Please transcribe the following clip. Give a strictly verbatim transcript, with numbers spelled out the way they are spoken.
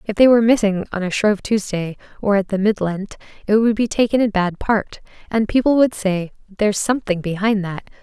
If they were missing on a Shrove Tuesday or at the Mid-Lent, it would be taken in bad part, and people would say, "There's something behind that.